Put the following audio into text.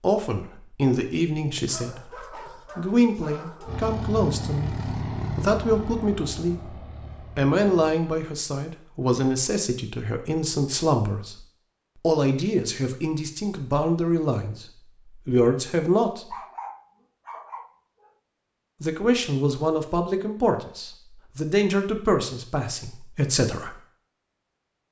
Often in the evening she said, "Gwynplaine, come close to me. That will put me to sleep." A man lying by her side was a necessity to her innocent slumbers. All ideas have indistinct boundary lines. Words have not. The question was one of public importance, the danger to persons passing, etc.